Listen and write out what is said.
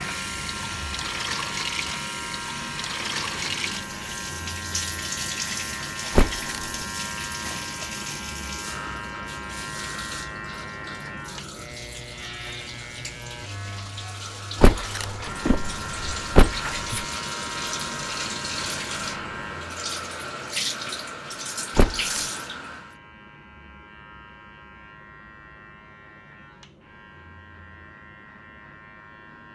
(no speech)